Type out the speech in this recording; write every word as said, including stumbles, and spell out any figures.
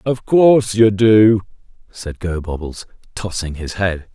"Of course you do," said Gobobbles, tossing his head.